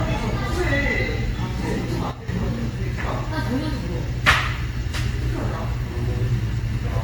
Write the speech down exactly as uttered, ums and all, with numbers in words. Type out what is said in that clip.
(no speech)